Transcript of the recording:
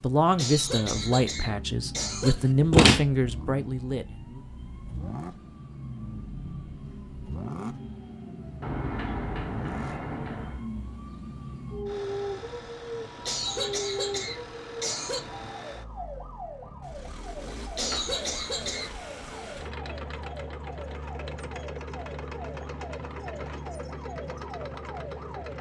The long vista of light patches, with the nimble fingers brightly lit.